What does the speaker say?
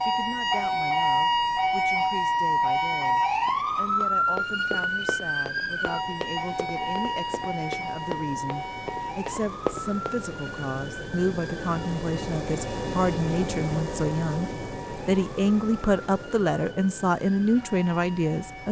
She could not doubt my love, which increased day by day, and yet I often found her sad without being able to get any explanation of the reason, except some physical cause, moved by the contemplation of his hardened nature in one so young, that he angrily put up the letter and sought in a new train of ideas